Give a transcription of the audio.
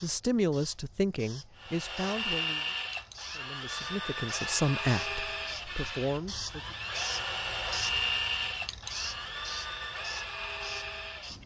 The stimulus to thinking is found when we determine the significance of some act performed